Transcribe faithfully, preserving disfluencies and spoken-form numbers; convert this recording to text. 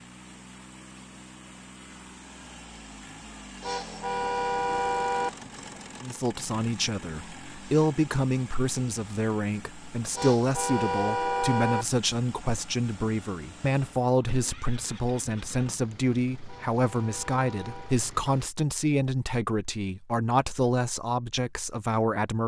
Insults on each other, ill-becoming persons of their rank, and still less suitable to men of such unquestioned bravery. Man followed his principles and sense of duty, however misguided. His constancy and integrity are not the less objects of our admiration.